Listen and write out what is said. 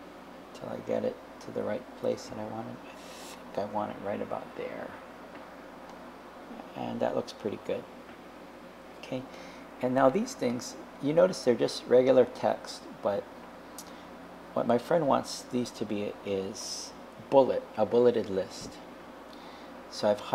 until I get it to the right place that I want it. I think I want it right about there. And that looks pretty good. Okay, and now these things, you notice they're just regular text, but what my friend wants these to be is a bulleted list. So I've